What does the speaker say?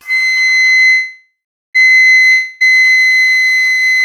(no speech)